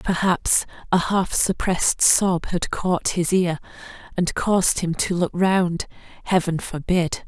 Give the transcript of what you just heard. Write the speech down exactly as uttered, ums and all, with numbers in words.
Perhaps a half-suppressed sob had caught his ear and caused him to look round. Heaven forbid!